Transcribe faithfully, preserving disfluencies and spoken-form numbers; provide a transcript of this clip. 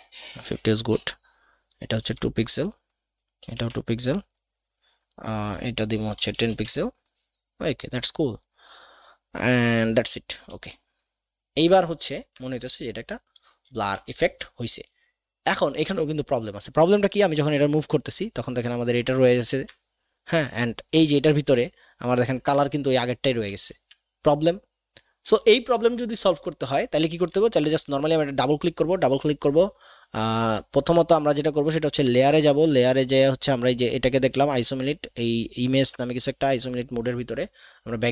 fifty is good এটা হচ্ছে two pixel এটাও টু পিক্সেল এটা দিব হচ্ছে ten pixel okay that's cool and that's it ওকে এইবার হচ্ছে মনে হইতেছে এটা একটা ব্লার ইফেক্ট হইছে এখন এখানেও কিন্তু প্রবলেম আছে প্রবলেমটা কি আমি যখন এটা মুভ করতেছি তখন দেখেন আমাদের এটা রয়ে গেছে হ্যাঁ এন্ড এই যে এটার ভিতরে আমার দেখেন কালার কিন্তু ওই আগেরটাই রয়ে গেছে প্রবলেম সো এই প্রবলেম যদি সলভ করতে হয় তাহলে কি করতে হবে তাহলে জাস্ট নরমালি আমরা ডাবল ক্লিক করব ডাবল ক্লিক করব প্রথমত আমরা যেটা করব সেটা হচ্ছে লেয়ারে যাব লেয়ারে যে হচ্ছে আমরা এই যে এটাকে দেখলাম আইসোমিলিট এই ইমেজ নামে কিছু একটা আইসোমিলিট মোডের ভিতরে আমরা